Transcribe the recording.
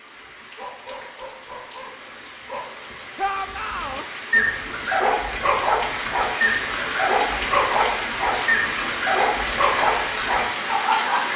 Come on!